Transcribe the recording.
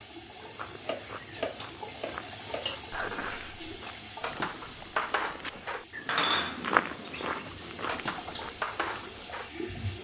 (no speech)